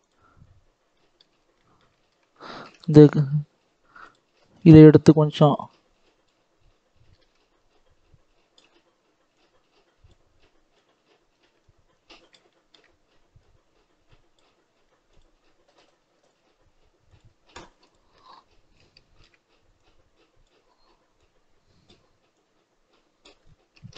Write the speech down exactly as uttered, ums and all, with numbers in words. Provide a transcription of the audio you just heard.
இந்த இதை எடுத்து கொஞ்சம்